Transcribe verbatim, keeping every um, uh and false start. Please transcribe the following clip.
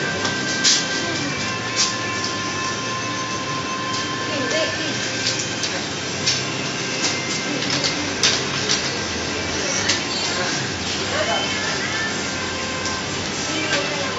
(no speech)